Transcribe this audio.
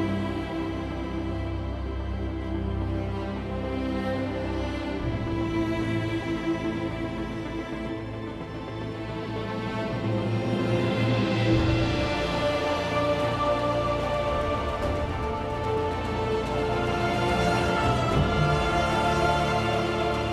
(no speech)